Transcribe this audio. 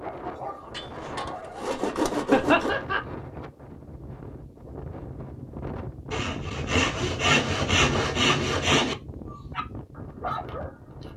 (no speech)